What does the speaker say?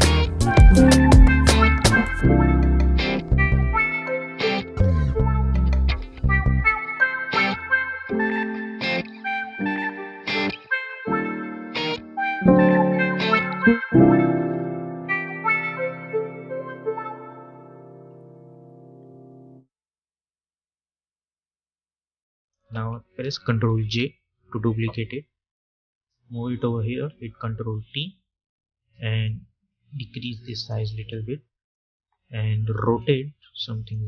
Now press Ctrl J to duplicate it. Move it over here, hit Ctrl T and decrease this size little bit and rotate something